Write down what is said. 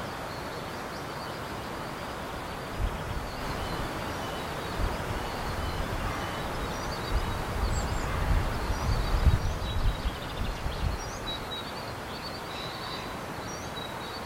(no speech)